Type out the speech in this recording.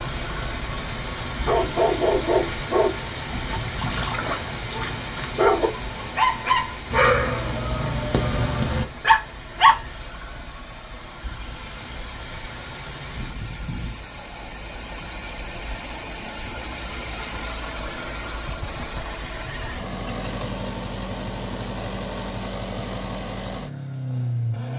(no speech)